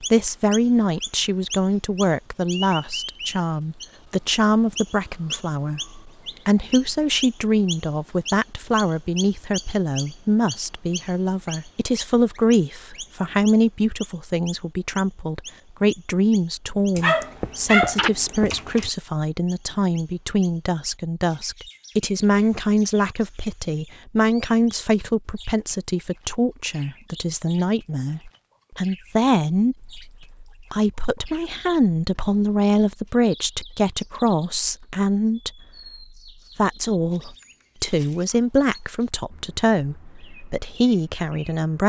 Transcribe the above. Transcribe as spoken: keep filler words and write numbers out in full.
This very night she was going to work the last charm, the charm of the bracken flower, and whoso she dreamed of with that flower beneath her pillow must be her lover. It is full of grief, for how many beautiful things will be trampled, great dreams torn, sensitive spirits crucified in the time between dusk and dusk. It is mankind's lack of pity, mankind's fatal propensity for torture that is the nightmare. And then I put my hand upon the rail of the bridge to get across, and that's all. Two was in black from top to toe, but he carried an umbrella.